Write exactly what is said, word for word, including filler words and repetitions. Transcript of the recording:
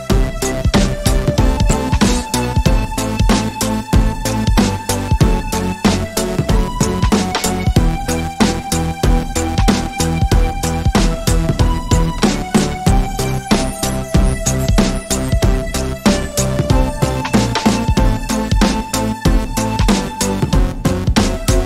(no speech)